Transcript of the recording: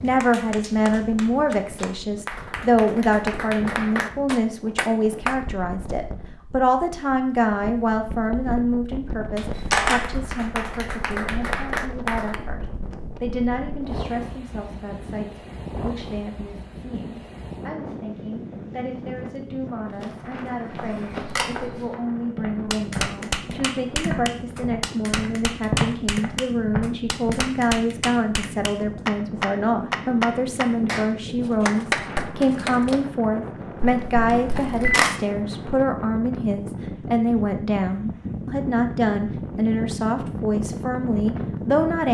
Never had his manner been more vexatious, though without departing from the coolness which always characterized it. But all the time Guy, while firm and unmoved in purpose, kept his temper perfectly and apparently without effort. They did not even distress themselves about sights which they had missed seeing. I was thinking that if there is a doom on us, I'm not afraid if it will only bring a rainfall. She was making the breakfast the next morning when the captain came into the room, and she told him Guy was gone to settle their plans with Arnaud. Her mother summoned her. She rose, came calmly forth, met Guy at the head of the stairs, put her arm in his, and they went down. Had not done, and in her soft voice, firmly, though not